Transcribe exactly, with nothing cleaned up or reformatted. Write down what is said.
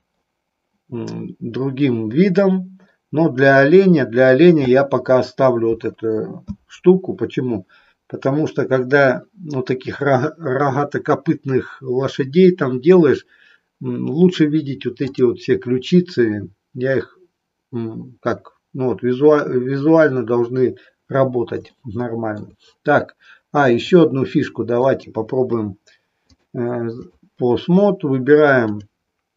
другим видом. Но для оленя, для оленя я пока оставлю вот эту штуку. Почему? Потому что когда ну, таких рогатокопытных лошадей там делаешь, лучше видеть вот эти вот все ключицы. Я их как ну, вот, визуально, визуально должны работать нормально. Так, а еще одну фишку давайте попробуем э, по смоту. Выбираем